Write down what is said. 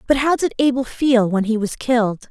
But how did Abel feel when he was killed?